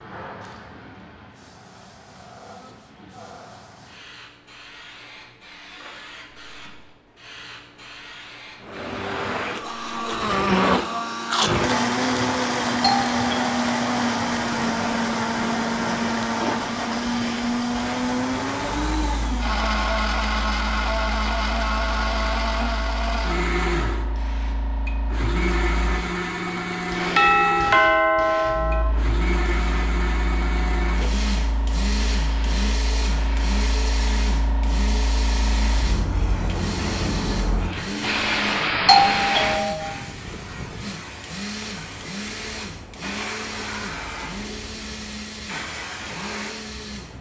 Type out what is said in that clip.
(no speech)